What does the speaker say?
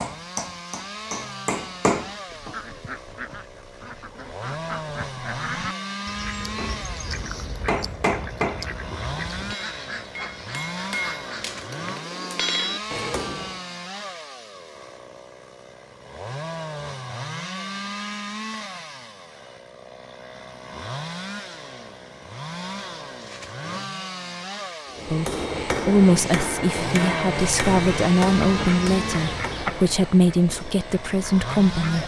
Almost as if he had discovered an unopened letter, which had made him forget the present company.